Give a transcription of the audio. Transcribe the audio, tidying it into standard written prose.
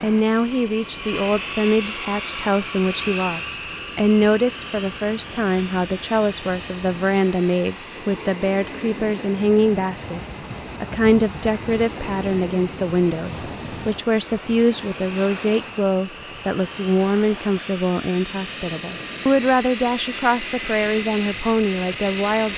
And now he reached the old semi-detached house in which he lodged, and noticed for the first time how the trellis work of the veranda made, with the bared creepers and hanging baskets, a kind of decorative pattern against the windows, which were suffused with a roseate glow that looked warm and comfortable and hospitable. He would rather dash across the prairies on her pony like a wild